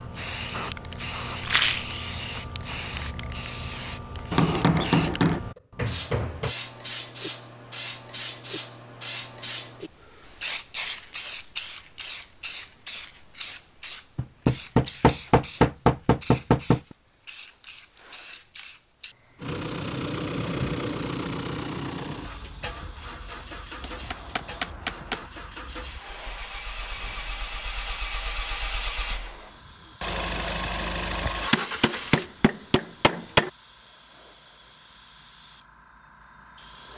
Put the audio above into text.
(no speech)